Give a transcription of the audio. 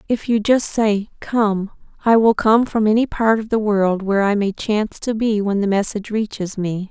If you just say, "Come," I will come from any part of the world where I may chance to be when the message reaches me.